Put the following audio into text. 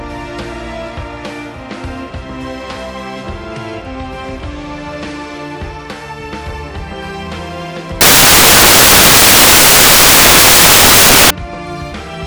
(no speech)